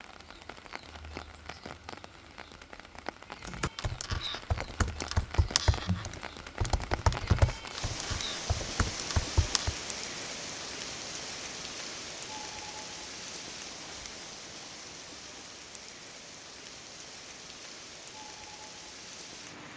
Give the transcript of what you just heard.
(no speech)